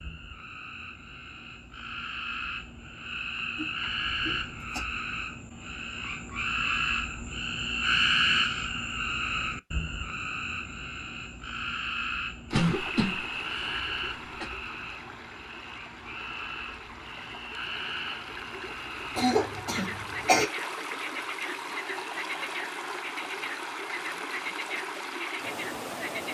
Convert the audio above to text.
(no speech)